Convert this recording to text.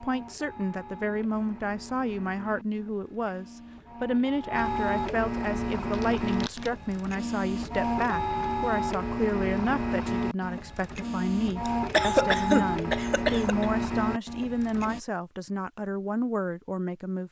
quite certain that the very moment I saw you my heart knew who it was, but a minute after I felt as if the lightning had struck me when I saw you step back, where I saw clearly enough that you did not expect to find me, just as a nun, who, more astonished even than myself, does not utter one word or make a movement.